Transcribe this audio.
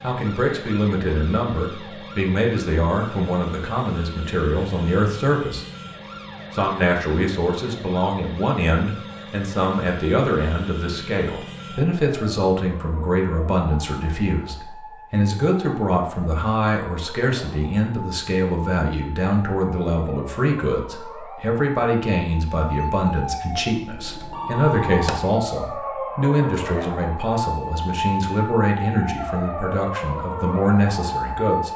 How can bricks be limited in number, being made as they are from one of the commonest materials on the Earth's surface? Some natural resources belong at one end and some at the other end of this scale. Benefits resulting from greater abundance are diffused, and as goods are brought from the high or scarcity end of the scale of value down toward the level of free goods, everybody gains by the abundance and cheapness. In other cases also, new industries are made possible as machines liberate energy from the production of the more necessary goods.